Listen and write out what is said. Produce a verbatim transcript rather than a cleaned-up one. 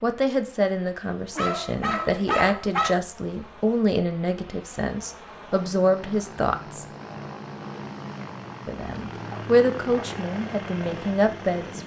What they had said in the conversation, that he acted justly only in a negative sense, absorbed his thoughts. For them, where the coachman had been making up beds